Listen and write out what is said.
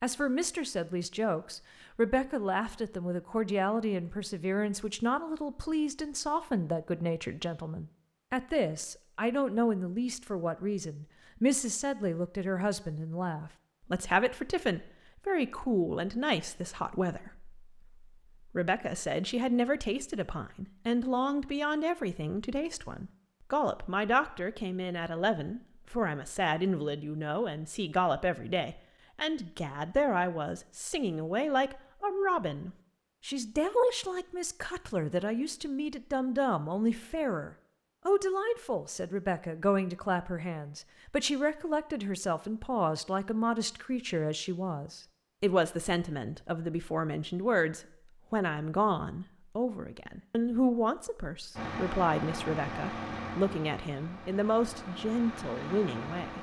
As for Mr. Sedley's jokes, Rebecca laughed at them with a cordiality and perseverance which not a little pleased and softened that good-natured gentleman. At this, I don't know in the least for what reason, Mrs. Sedley looked at her husband and laughed. "Let's have it for tiffin. Very cool and nice this hot weather." Rebecca said she had never tasted a pine, and longed beyond everything to taste one. Gollop, my doctor, came in at 11, for I'm a sad invalid, you know, and see Gollop every day, and gad, there I was, singing away like a robin. "She's devilish like Miss Cutler that I used to meet at Dum-Dum, only fairer." "Oh, delightful," said Rebecca, going to clap her hands, but she recollected herself and paused like a modest creature as she was. It was the sentiment of the before-mentioned words, "when I'm gone," over again. "And who wants a purse?" replied Miss Rebecca, looking at him in the most gentle, winning way.